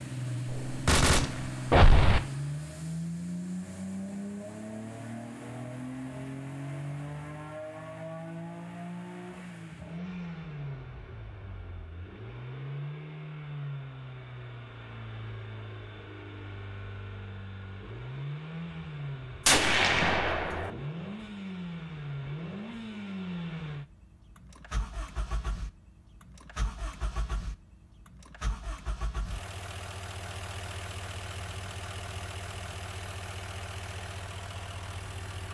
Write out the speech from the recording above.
(no speech)